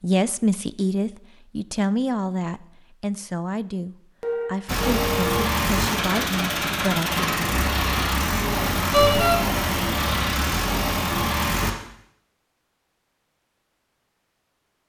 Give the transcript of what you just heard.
Yes, Missy Edith, you tell me all that, and so I do. I forgive Missy because she liked me, but I forgive.